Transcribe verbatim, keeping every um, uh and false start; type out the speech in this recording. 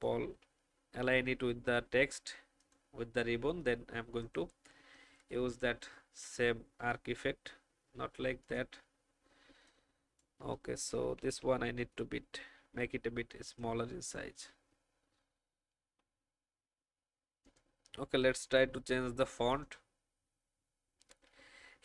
example align it with the text with the ribbon, then I am going to use that same arc effect, not like that. Okay, so this one I need to bit make it a bit smaller in size. Okay, let's try to change the font.